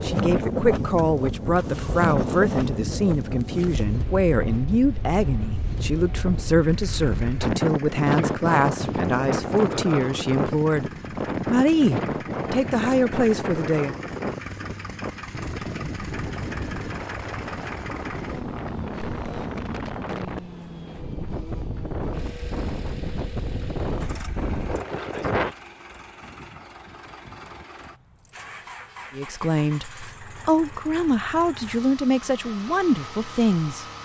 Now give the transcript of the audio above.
She gave the quick call which brought the Frau Wirthin to the scene of confusion, where, in mute agony, she looked from servant to servant, until, with hands clasped and eyes full of tears, she implored, "Marie, take the higher place for the day." He exclaimed, "Oh, Grandma, how did you learn to make such wonderful things?"